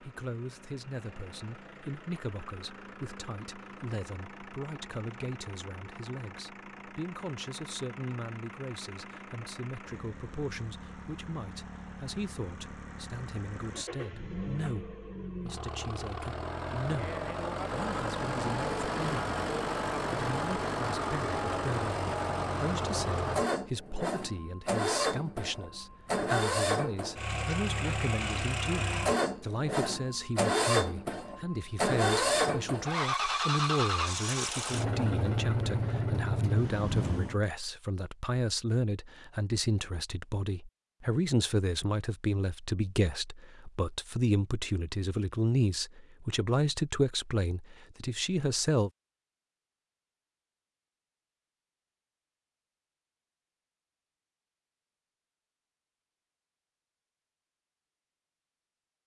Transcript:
He clothed his nether person in knickerbockers with tight, leathern, bright-coloured gaiters round his legs, being conscious of certain manly graces and symmetrical proportions which might, as he thought, stand him in good stead. No, Mr. Cheesacre, no. One husband is enough for anybody, but mine was buried. That is to say, his poverty and his scampishness and his ways almost recommended him to me. The life, it says, he will kill me, and if he fails, I shall draw up a memorial and lay it before Dean and Chapter, and have no doubt of redress from that pious, learned, and disinterested body. Her reasons for this might have been left to be guessed, but for the importunities of a little niece, which obliged her to explain that if she herself